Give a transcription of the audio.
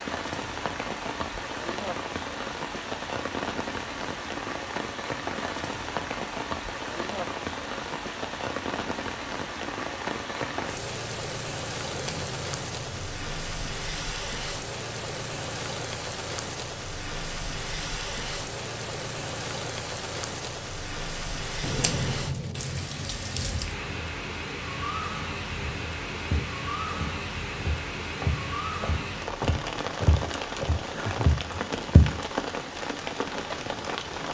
(no speech)